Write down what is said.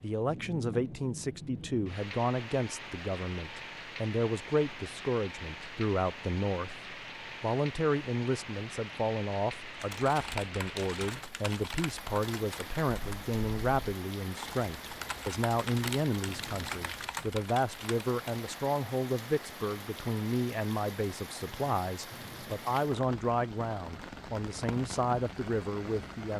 The elections of 1862 had gone against the government, and there was great discouragement throughout the North. Voluntary enlistments had fallen off, a draft had been ordered, and the peace party was apparently gaining rapidly in strength. It was now in the enemy's country, with a vast river and the stronghold of Vicksburg between me and my base of supplies, but I was on dry ground, on the same side of the river with the